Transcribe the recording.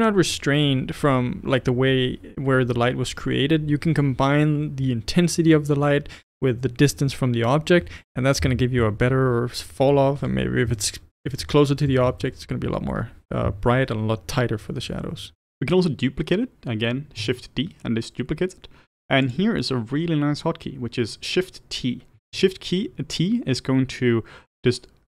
not restrained from like the way where the light was created. You can combine the intensity of the light with the distance from the object, and that's going to give you a better fall off. And maybe if it's closer to the object, it's going to be a lot more bright and a lot tighter for the shadows. We can also duplicate it. Again, Shift D, and this duplicates it. And here is a really nice hotkey, which is Shift T. Shift key T is going to just